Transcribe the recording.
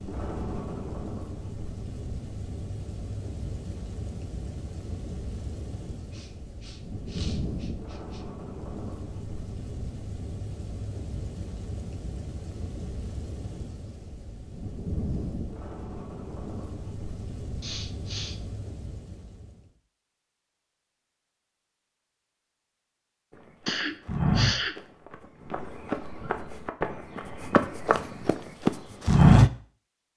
(no speech)